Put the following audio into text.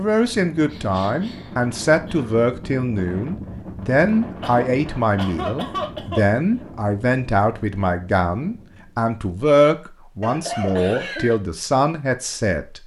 was in good time and set to work till noon. Then I ate my meal. Then I went out with my gun and to work once more till the sun had set.